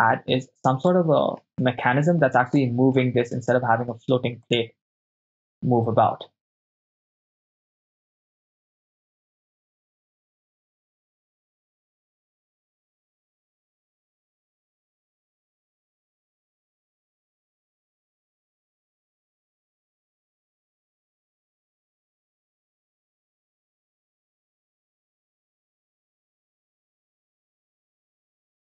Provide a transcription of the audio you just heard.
add is some sort of a mechanism that's actually moving this instead of having a floating plate move about.